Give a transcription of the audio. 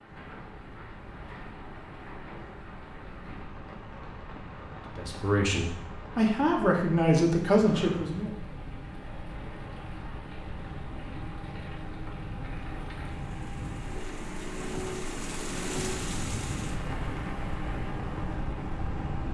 Desperation. I have recognized that the cousinship was me.